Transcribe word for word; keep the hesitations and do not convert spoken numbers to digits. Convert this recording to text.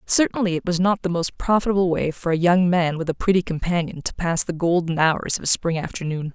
Certainly it was not the most profitable way for a young man with a pretty companion to pass the golden hours of a spring afternoon.